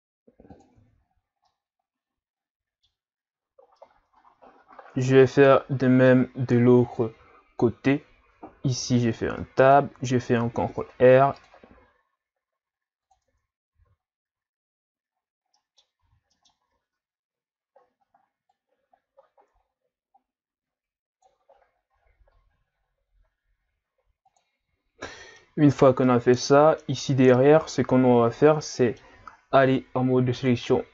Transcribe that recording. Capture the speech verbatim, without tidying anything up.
Je vais faire de même de l'autre côté. Ici, j'ai fait un tab, je fais un contrôle R. Une fois qu'on a fait ça, ici derrière, ce qu'on va faire, c'est aller en mode de sélection